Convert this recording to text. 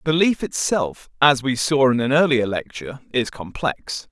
Belief itself, as we saw in an earlier lecture, is complex.